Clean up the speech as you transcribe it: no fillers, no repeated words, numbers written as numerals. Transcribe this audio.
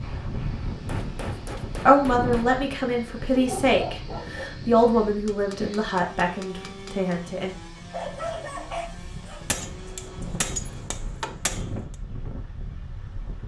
Oh, mother, let me come in for pity's sake. The old woman who lived in the hut beckoned to him to enter.